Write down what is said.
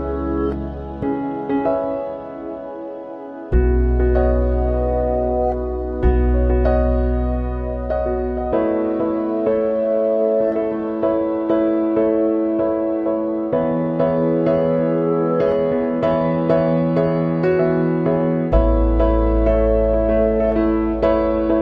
(no speech)